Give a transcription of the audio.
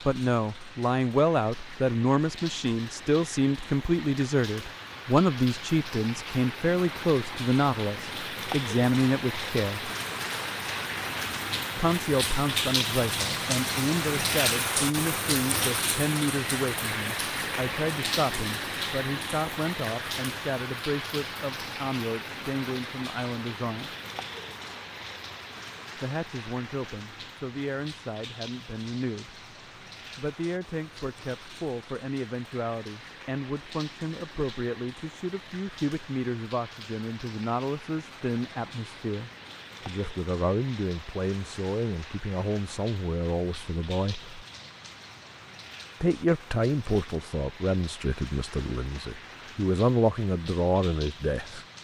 But no, lying well out, that enormous machine still seemed completely deserted. One of these chieftains came fairly close to the Nautilus, examining it with care. Conseil pounced on his rifle and aimed at a savage swinging a string just 10 meters away from him. I tried to stop him, but his shot went off and shattered a bracelet of amulets dangling from the islander's arm. The hatches weren't open, so the air inside hadn't been renewed. But the air tanks were kept full for any eventuality, and would function appropriately to shoot a few cubic meters of oxygen into the Nautilus's thin atmosphere. We drifted around, doing plain sewing and keeping a home somewhere, always for the boy. "Take your time, Portlethorpe," remonstrated Mr. Lindsay, who was unlocking a drawer in his desk.